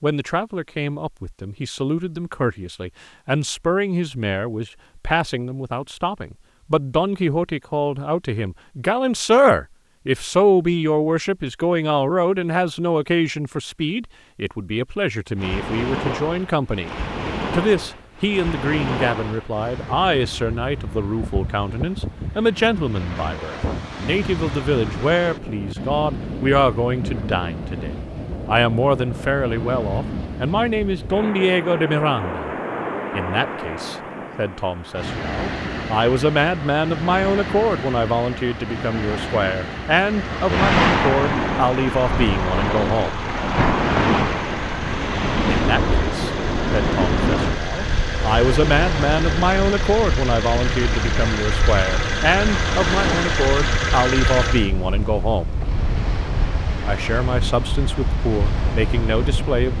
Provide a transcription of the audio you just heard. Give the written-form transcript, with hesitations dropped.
When the traveller came up with them, he saluted them courteously, and spurring his mare, was passing them without stopping. But Don Quixote called out to him, "Gallant sir, if so be your worship is going our road and has no occasion for speed, it would be a pleasure to me if we were to join company." To this he and the Green Gavin replied, "I, Sir Knight of the Rueful Countenance, am a gentleman by birth, native of the village where, please God, we are going to dine today. I am more than fairly well off, and my name is Don Diego de Miranda." "In that case," said Tom Cesarao, "I was a madman of my own accord when I volunteered to become your squire, and of my own accord I'll leave off being one and go home." "In that case," said Tom Cesarao, "I was a madman of my own accord when I volunteered to become your squire, and of my own accord I'll leave off being one and go home. I share my substance with the poor, making no display of